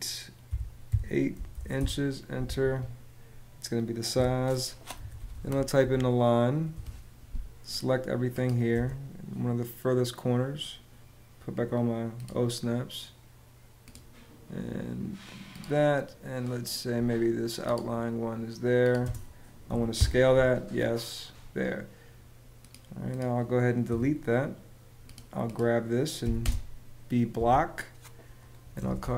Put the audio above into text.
8 inches, enter. It's going to be the size. And I'll type in the line, select everything here, one of the furthest corners, put back all my O snaps, and that, and let's say maybe this outline one is there. I want to scale that, yes, there. Alright, now I'll go ahead and delete that. I'll grab this and B block, and I'll